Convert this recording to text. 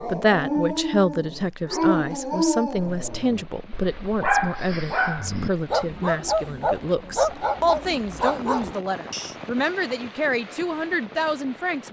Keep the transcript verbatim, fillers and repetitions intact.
But that which held the detective's eyes was something less tangible but at once more evident than superlative masculine good looks. All things, don't lose the letter. Remember that you carry two hundred thousand francs